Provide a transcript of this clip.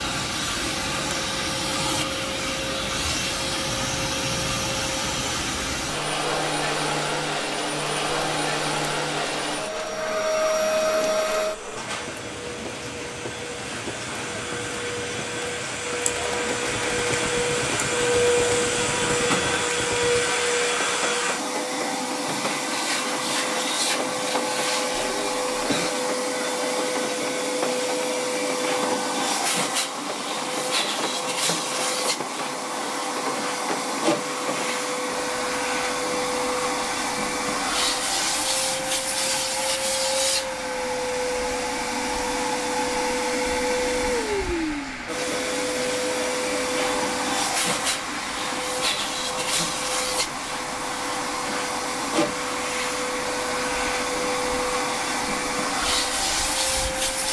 (no speech)